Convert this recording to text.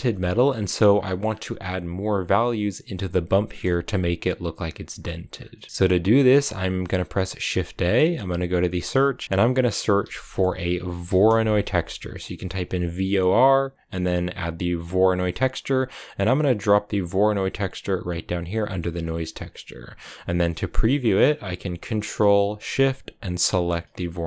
metal, and so I want to add more values into the bump here to make it look like it's dented. So to do this, I'm going to press Shift A, I'm going to go to the search, and I'm going to search for a Voronoi texture. So you can type in VOR and then add the Voronoi texture, and I'm going to drop the Voronoi texture right down here under the noise texture. And then to preview it, I can Control Shift and select the Voronoi